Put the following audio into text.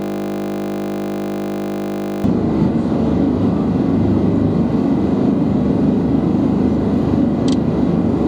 (no speech)